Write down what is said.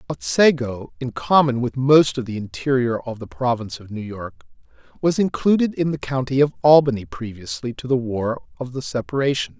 Otsego, in common with most of the interior of the province of New York, was included in the county of Albany previously to the War of the Separation.